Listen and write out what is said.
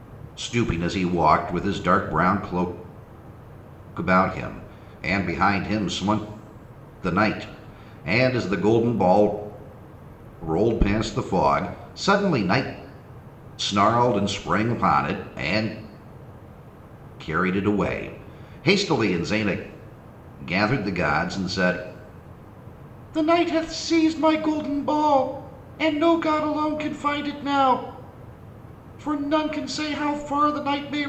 stooping as he walked with his dark brown cloak about him, and behind him slunk the knight. And as the golden ball rolled past the fog, suddenly Night snarled and sprang upon it and carried it away. Hastily Inzana gathered the gods and said, "The knight hath seized my golden ball, and no god alone can find it now. For none can say how far the knight may